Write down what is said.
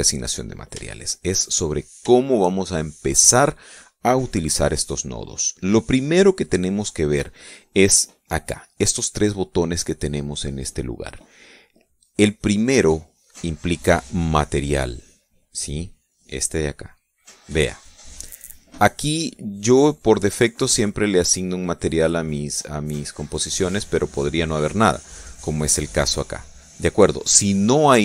asignación de materiales. Es sobre cómo vamos a empezar a utilizar estos nodos. Lo primero que tenemos que ver es acá, estos 3 botones que tenemos en este lugar. El primero implica material, ¿sí? Este de acá. Vea. Aquí yo por defecto siempre le asigno un material a mis composiciones, pero podría no haber nada, como es el caso acá. ¿De acuerdo? Si no hay